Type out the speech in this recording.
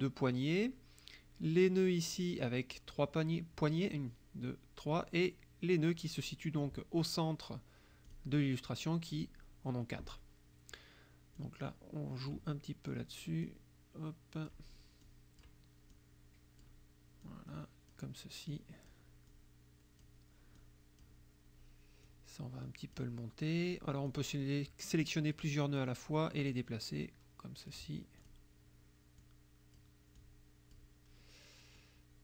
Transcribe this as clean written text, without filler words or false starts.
2 poignées, les nœuds ici avec 3 poignées, 1, 2, 3, et les nœuds qui se situent donc au centre de l'illustration qui en ont 4. Donc là, on joue un petit peu là-dessus. Hop. Voilà, comme ceci. Ça, on va un petit peu le monter. Alors, on peut sélectionner plusieurs nœuds à la fois et les déplacer, comme ceci.